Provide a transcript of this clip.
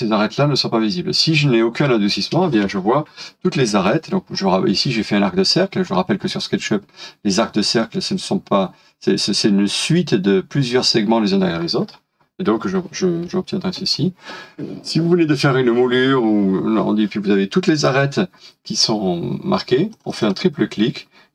ces arêtes-là ne sont pas visibles. Si je n'ai aucun adoucissement, eh bien je vois toutes les arêtes. Donc ici j'ai fait un arc de cercle. Je rappelle que sur SketchUp, les arcs de cercle, ce ne sont pas, c'est une suite de plusieurs segments les uns derrière les autres. Et donc j'obtiendrai ceci. Si vous venez de faire une moulure ou puis vous avez toutes les arêtes qui sont marquées, on fait un triple clic